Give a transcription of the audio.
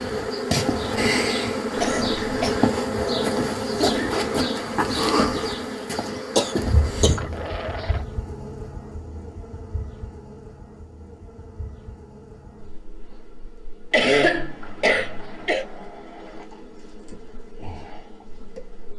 (no speech)